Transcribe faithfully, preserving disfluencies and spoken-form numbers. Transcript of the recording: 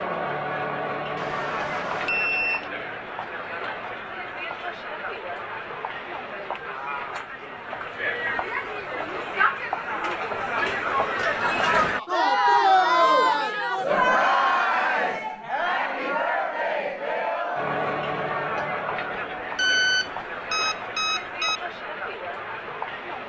(no speech)